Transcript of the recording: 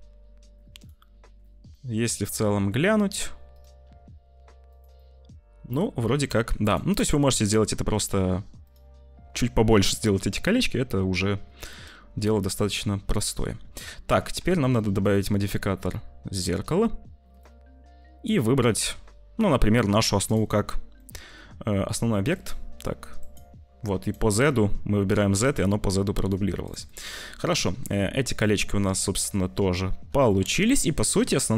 Если в целом глянуть... Ну, вроде как, да. Ну, то есть вы можете сделать это просто... Чуть побольше сделать эти колечки, это уже дело достаточно простое. Так, теперь нам надо добавить модификатор зеркала. И выбрать, ну, например, нашу основу как основной объект. Так, вот, и по Z мы выбираем Z, и оно по Z продублировалось. Хорошо, эти колечки у нас, собственно, тоже получились. И, по сути, основной